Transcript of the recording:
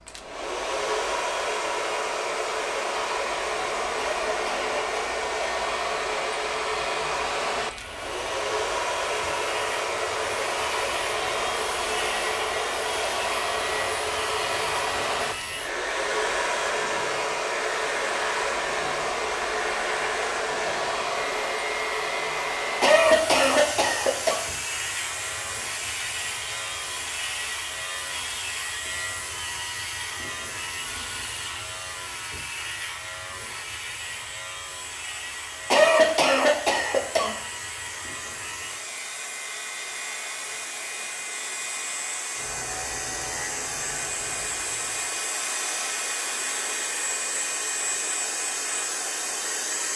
(no speech)